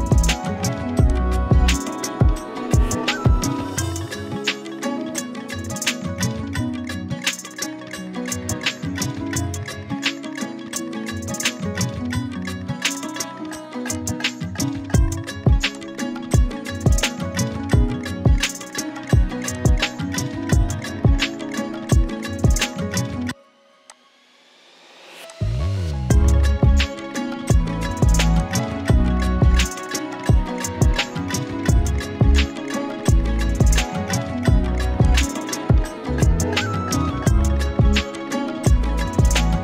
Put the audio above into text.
(no speech)